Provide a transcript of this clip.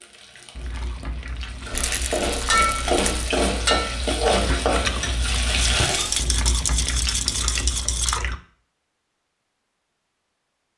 (no speech)